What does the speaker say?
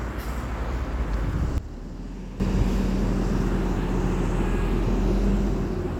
(no speech)